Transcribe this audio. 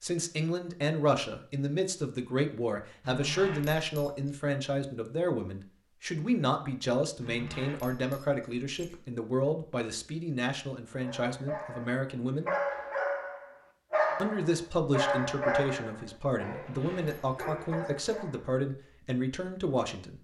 Since England and Russia, in the midst of the Great War, have assured the national enfranchisement of their women, should we not be jealous to maintain our democratic leadership in the world by the speedy national enfranchisement of American women? Under this published interpretation of his pardon, the women at Occoquan accepted the pardon and returned to Washington.